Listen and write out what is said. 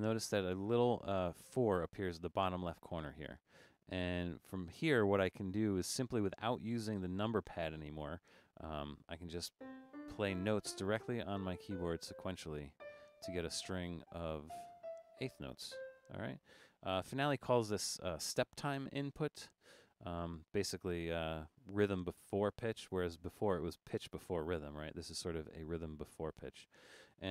notice that a little 4 appears at the bottom left corner here. And from here, what I can do is simply, without using the number pad anymore, I can just play notes directly on my keyboard sequentially to get a string of 1/8 notes. All right. Finale calls this step time input, basically rhythm before pitch, whereas before it was pitch before rhythm, right? This is sort of a rhythm before pitch.